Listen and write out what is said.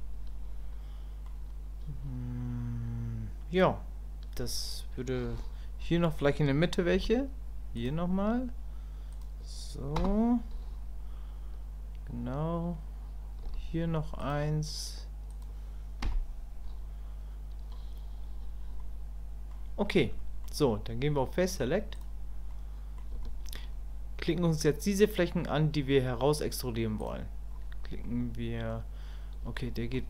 Ja, das würde... Hier noch vielleicht in der Mitte welche. Hier nochmal. So. Genau. Hier noch eins. Okay. So, dann gehen wir auf Face Select. Klicken uns jetzt diese Flächen an, die wir heraus extrudieren wollen. Klicken wir... Okay, der geht